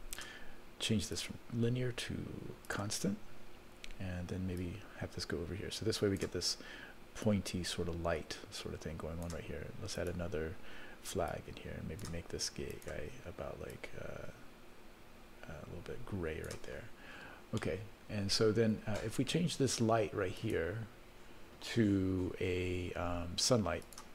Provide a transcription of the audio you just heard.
change this from linear to constant, and then maybe have this go over here. So this way we get this pointy sort of light sort of thing going on right here. Let's add another flag in here and maybe make this guy about like a little bit gray right there. Okay, and so then if we change this light right here to a sunlight,